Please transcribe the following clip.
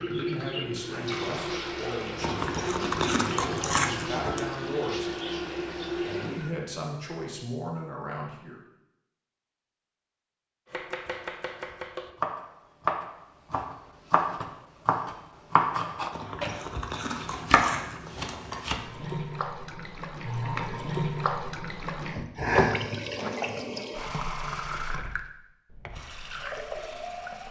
didn't have any spring flush or electricity. So we had to just batten down doors. And we had some choice morning around here.